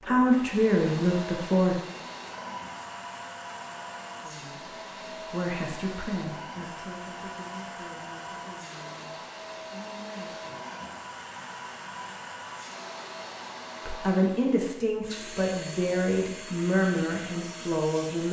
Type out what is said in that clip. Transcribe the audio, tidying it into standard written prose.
How dreary looked the fort where Hester Prynne had taken forgiveness burden into his mind, and he knelt of an indistinct but varied murmur and flow of